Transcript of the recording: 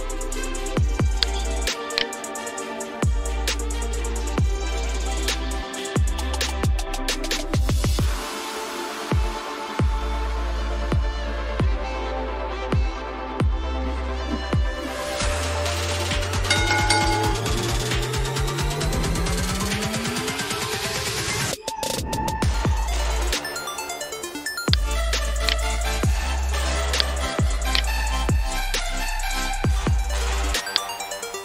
(no speech)